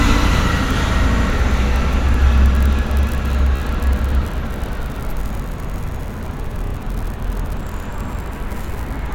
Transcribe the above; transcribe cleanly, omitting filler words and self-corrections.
(no speech)